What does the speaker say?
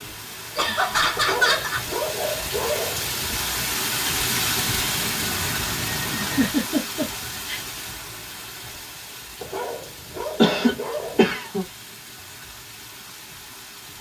(no speech)